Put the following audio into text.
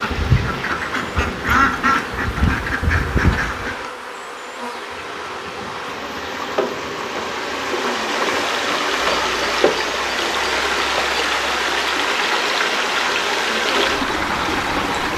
(no speech)